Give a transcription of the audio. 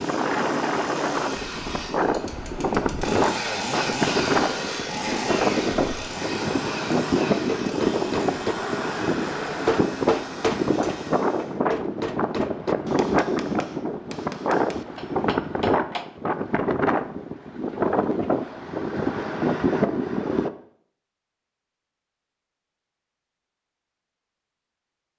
(no speech)